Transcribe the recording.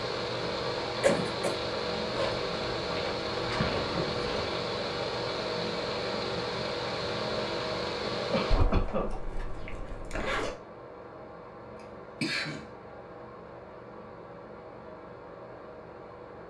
(no speech)